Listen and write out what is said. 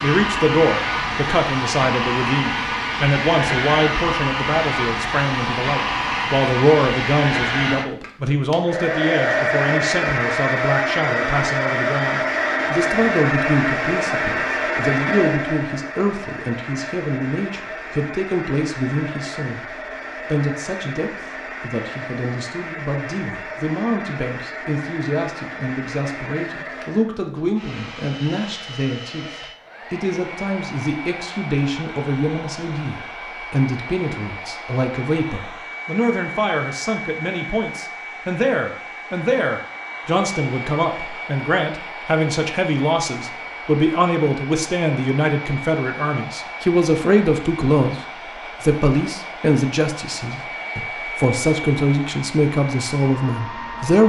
We reached the door, the cut in the side of the ravine, and at once a wide portion of the battlefield sprang into the light, while the roar of the guns was redoubled. But he was almost at the edge before any sentinel saw the black shadow passing over the ground. The struggle between two principles, the duel between his earthly and his heavenly nature, had taken place within his soul, and at such depth that he had understood but dimly. The mountebanks, enthusiastic and exasperated, looked at Gwynplaine and gnashed their teeth. It is at times the exudation of a venomous idea, and it penetrates like a vapor. The northern fire has sunk at many points, and there, Johnston would come up, and Grant, having such heavy losses, would be unable to withstand the united Confederate armies. He was afraid of two claws, the police and the justices, for such contradictions make up the soul of man. There